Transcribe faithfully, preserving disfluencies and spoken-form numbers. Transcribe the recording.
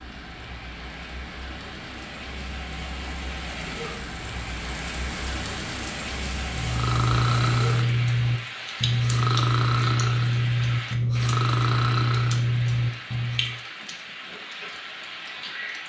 (no speech)